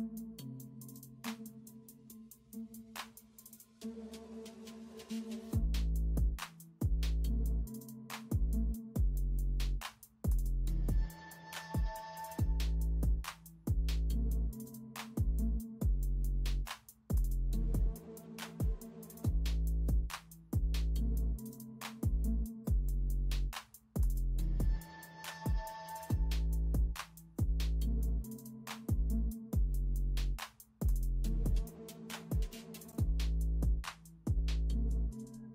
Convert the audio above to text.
(no speech)